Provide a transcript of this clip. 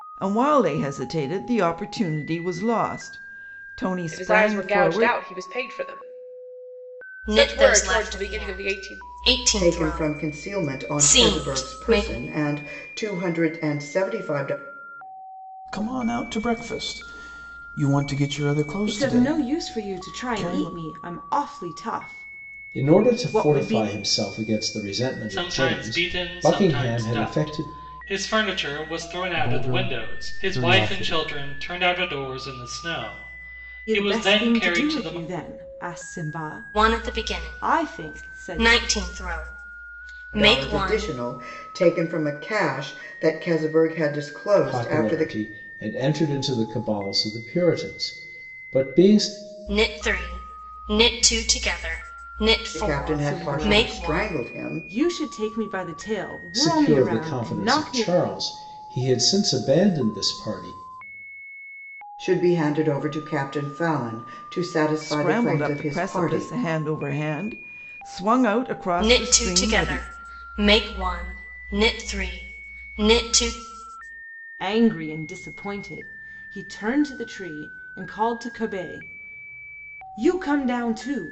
and while they hesitated, the opportunity was lost. Tony sprang forward. If his eyes were gouged out, he was paid for them. Knit those left to the beginning of the 18th taken row. From concealment on Herzberg's person and $275. Come on out to breakfast. You want to get your other clothes today? It's of no use for you to try and eat me. I'm awfully tough. In order to fortify himself against the resentment of James, Buckingham had effected... His furniture was thrown out of the windows. His wife and children turned out of doors in the snow. He was then carried to the... then, asked Simba. One at the beginning. I think, said 19th row. Make one. Additional, taken from a cache that Keseberg had disclosed after the... and entered into the cabals of the Puritans. But being... Knit 3, knit 2 together, knit 4. The captain had partially strangled him. You should take me by the tail, whirl me around, confidence of Charles, he had since abandoned this party. Should be handed over to Captain Fallon to satisfy the friends of his party. Hand over hand, swung out across knit the stream. Knit 2 together, make 1, knit 3, knit 2. Angry and disappointed, he turned to the tree and called to Kobay, "You come down too."